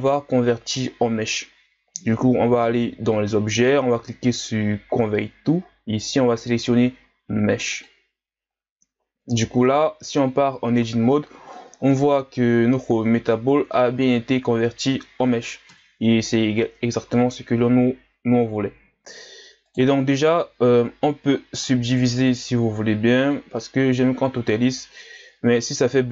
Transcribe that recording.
va convertir en mèche. Du coup, on va aller dans les objets, on va cliquer sur Convert to. Ici, on va sélectionner Mesh. Du coup, là, si on part en Edit Mode, on voit que notre Metaball a bien été converti en Mesh. Et c'est exactement ce que nous on voulait. Et donc déjà, on peut subdiviser si vous voulez bien, parce que j'aime quand tout est lisse. Mais si ça fait